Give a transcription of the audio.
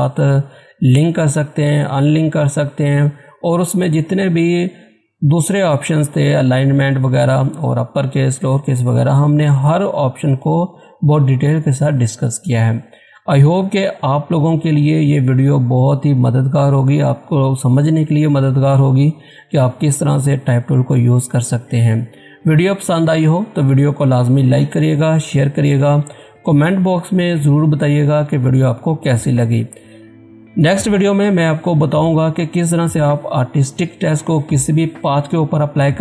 Link कर सकते हैं, अनलिंक कर सकते हैं, और उसमें जितने भी दूसरे ऑप्शंस थे अलाइनमेंट वगैरह और अपर केस लोअर केस वगैरह, हमने हर ऑप्शन को बहुत डिटेल के साथ डिस्कस किया है। आई होप कि आप लोगों के लिए ये वीडियो बहुत ही मददगार होगी, आपको समझने के लिए मददगार होगी कि आप किस तरह से टाइप टूल को यूज़ कर सकते हैं। वीडियो पसंद आई हो तो वीडियो को लाजमी लाइक करिएगा, शेयर करिएगा, कमेंट बॉक्स में ज़रूर बताइएगा कि वीडियो आपको कैसी लगी। नेक्स्ट वीडियो में मैं आपको बताऊंगा कि किस तरह से आप आर्टिस्टिक टेस्ट को किसी भी पाथ के ऊपर अप्लाई